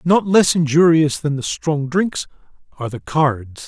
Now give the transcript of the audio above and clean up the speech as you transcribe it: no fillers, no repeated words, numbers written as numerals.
Not less injurious than the strong drinks are the cards.